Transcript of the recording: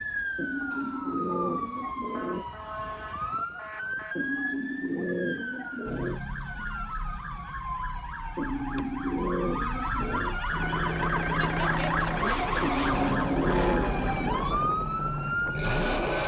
(no speech)